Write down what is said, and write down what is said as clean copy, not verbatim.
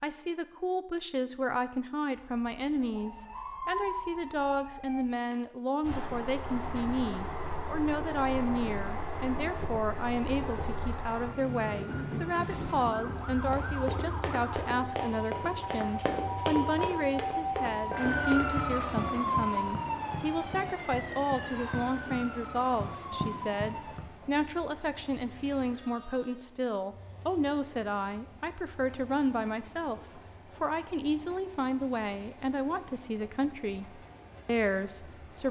I see the cool bushes where I can hide from my enemies, and I see the dogs and the men long before they can see me, or know that I am near, and therefore I am able to keep out of their way." The rabbit paused, and Dorothy was just about to ask another question, when Bunny raised his head and seemed to hear something coming. "He will sacrifice all to his long-framed resolves," she said. "Natural affection and feelings more potent still." "Oh no," said I prefer to run by myself, for I can easily find the way, and I want to see the country." "Bears,"